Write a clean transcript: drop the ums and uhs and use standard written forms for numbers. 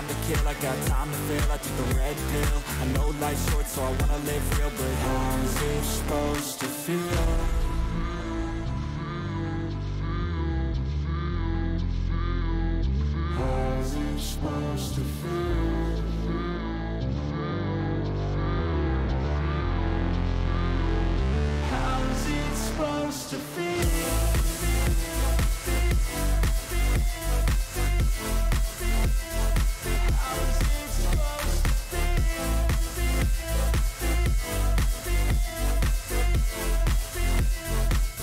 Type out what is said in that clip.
to kill, I got time to feel, I took the red pill. I know life's short, so I wanna live real, but how's it supposed to feel? How's it supposed to feel? How's it supposed to feel?